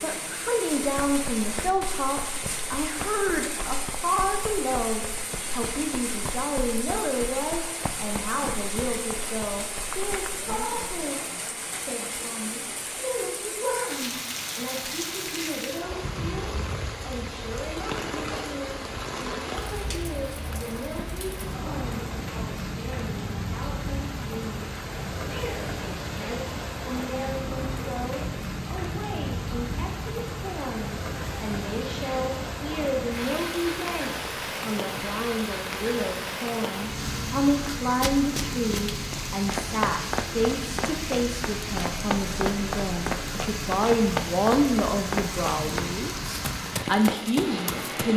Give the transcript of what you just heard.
But hiding down from the hilltop, I heard afar below how busy the Jolly Miller was and how the wheel would go. "Here's Father," said Tommy. "Here's Run." And I peeked into the widow's field, and sure enough, Tommy climbed the tree and sat face to face with her from the dim dawn to find one of the brownies, and he